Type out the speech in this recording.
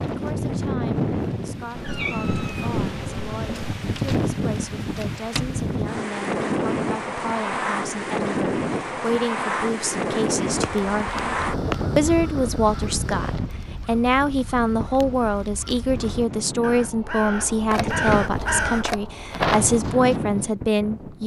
In the course of time, Scott was called to the bar as a lawyer and took his place with the dozens of young men who hung about the Parliament House in Edinburgh, waiting for briefs and cases to be argued. The wizard was Walter Scott, and now he found the whole world as eager to hear the stories and poems he had to tell about his country as his boyfriends had been